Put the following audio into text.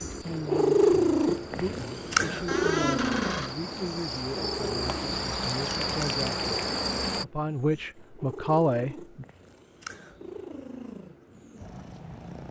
Fishing in a weekly review of financial and commercial transactions, upon which Macaulay